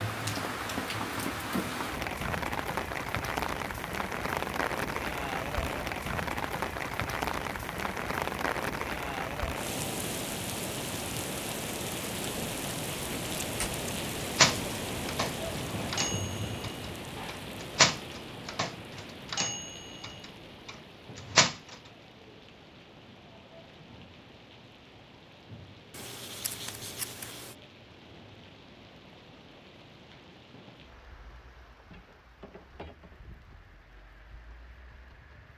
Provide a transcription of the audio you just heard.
(no speech)